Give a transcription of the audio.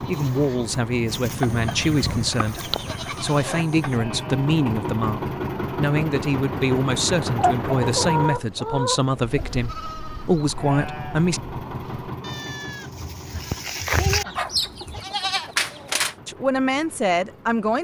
Even walls have ears where Fu Manchu is concerned, so I feigned ignorance of the meaning of the mark, knowing that he would be almost certain to employ the same methods upon some other victim. All was quiet. I missed when a man said, "I'm going